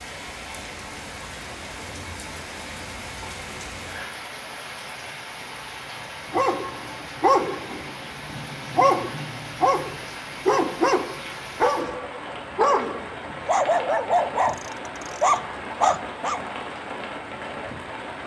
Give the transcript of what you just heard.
(no speech)